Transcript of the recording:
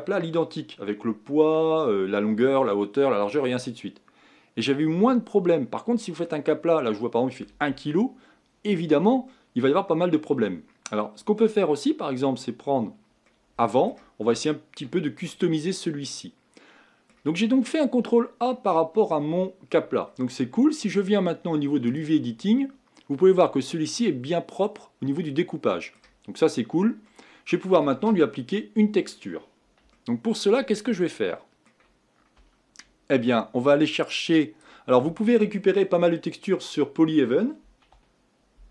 plat à l'identique, avec le poids, la longueur, la hauteur, la largeur et ainsi de suite. Et j'avais eu moins de problèmes. Par contre, si vous faites un cas plat, là je vois par exemple il fait 1 kg, évidemment, il va y avoir pas mal de problèmes. Alors, ce qu'on peut faire aussi, par exemple, c'est prendre avant, on va essayer un petit peu de customiser celui-ci. Donc j'ai donc fait un CTRL A par rapport à mon cas plat. Donc c'est cool. Si je viens maintenant au niveau de l'UV Editing, vous pouvez voir que celui-ci est bien propre au niveau du découpage. Donc ça c'est cool. Je vais pouvoir maintenant lui appliquer une texture. Donc pour cela, qu'est-ce que je vais faire? Eh bien, on va aller chercher... Alors vous pouvez récupérer pas mal de textures sur Polyhaven.